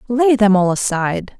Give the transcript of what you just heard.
Lay them all aside.